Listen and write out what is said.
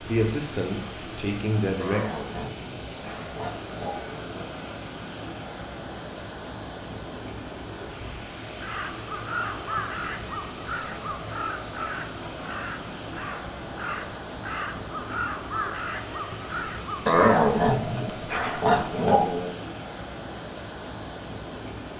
the assistants taking their direct